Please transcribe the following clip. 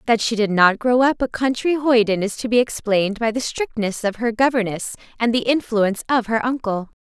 That she did not grow up a country hoyden is to be explained by the strictness of her governess and the influence of her uncle.